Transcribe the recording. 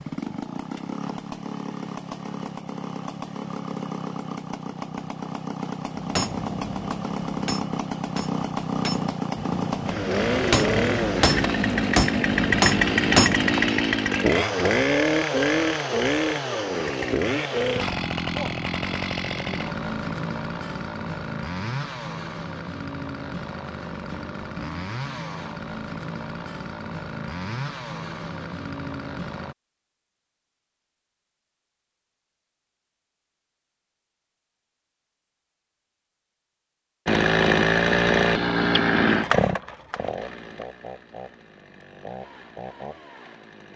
(no speech)